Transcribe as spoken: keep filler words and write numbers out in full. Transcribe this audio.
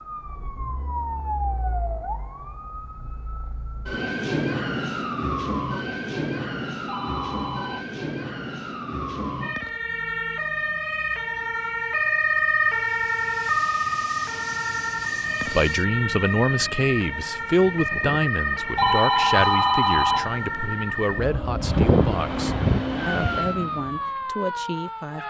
By dreams of enormous caves filled with diamonds, with dark, shadowy figures trying to put him into a red-hot steel box. Of everyone to achieve five